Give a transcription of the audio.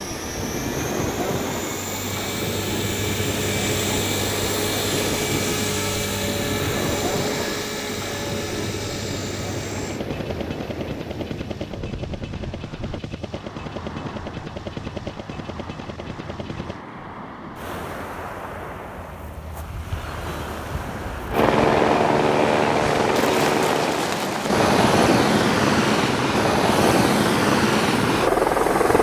(no speech)